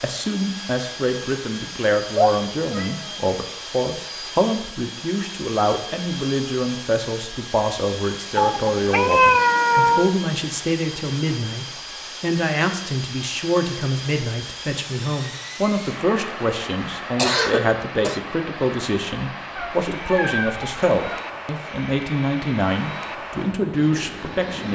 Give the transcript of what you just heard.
As soon as Great Britain declared war on Germany, Robert IV, Holland refused to allow any belligerent vessels to pass over its territorial waters. I told him I should stay there till midnight, and I asked him to be sure to come at midnight to fetch me home. One of the first questions on which they had to take a critical decision was the closing of the Scheldt. In 1899, to introduce protectionism